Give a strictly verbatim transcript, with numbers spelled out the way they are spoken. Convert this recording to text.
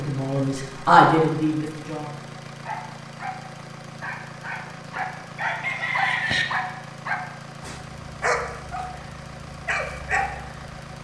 Noise. I did indeed, Mister John.